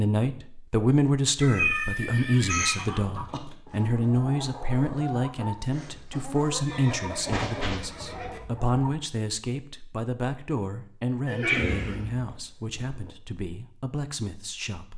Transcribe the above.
At night, the women were disturbed by the uneasiness of the dog and heard a noise apparently like an attempt to force an entrance into the premises, upon which they escaped by the back door and ran to the neighboring house, which happened to be a blacksmith's shop.